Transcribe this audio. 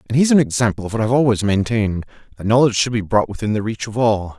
And he's an example of what I've always maintained, that knowledge should be brought within the reach of all,